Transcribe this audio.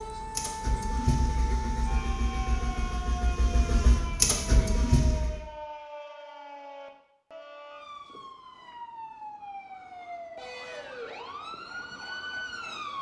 (no speech)